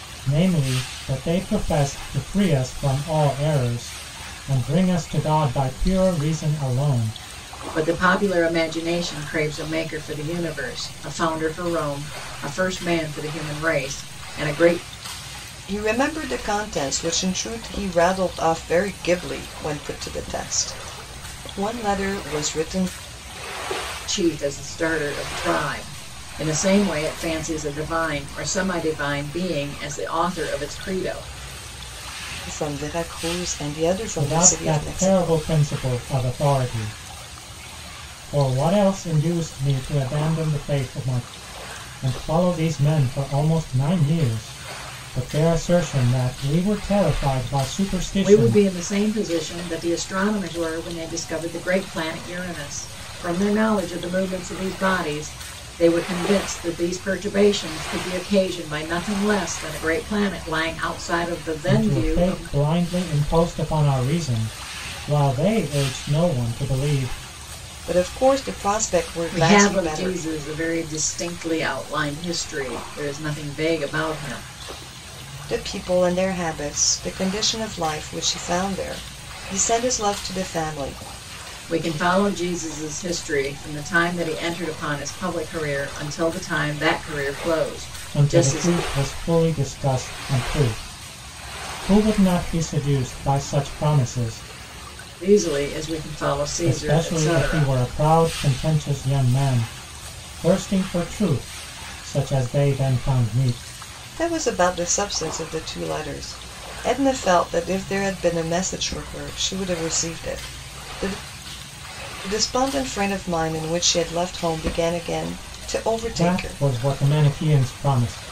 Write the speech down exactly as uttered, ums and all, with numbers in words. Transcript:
namely, that they profess to free us from all errors, and bring us to God by pure reason alone. But the popular imagination craves a maker for the universe, a founder for Rome, a first man for the human race, and a great... He remembered the contents, which in truth he rattled off very glibly when put to the test. One letter was written chief as the starter of the tribe. In the same way it fancies a divine or semi-divine being as the author of its credo. From Veracruz and the other from the city of Mexico. Without that terrible principle of authority. For what else induced me to abandon the faith of my and follow these men for almost nine years, but their assertion that we were terrified by superstition? We would be in the same position that the astronomers were when they discovered the great planet Uranus. From their knowledge of the movements of these bodies, they were convinced that these perturbations could be occasioned by nothing less than a great planet lying outside of the then view of faith blindly imposed upon our reason, while they urged no one to believe. But of course the prospect were We have of better. Jesus a very distinctly outlined history. There is nothing vague about him. The people and their habits, the condition of life which he found there. He sent his love to the family. We can follow Jesus' history from the time that he entered upon his public career until the time that career closed. Until the truth was fully discussed and proved. Who would not be seduced by such promises? Easily as we can follow Caesar, especially if he were a proud, contentious young man, thirsting for truth, such as they then found meet. That was about the substance of the two letters. Edna felt that if there had been a message for her, she would have received it. The The despondent frame of mind in which she had left home began again to overtake her. That was what the Manichaeans promised.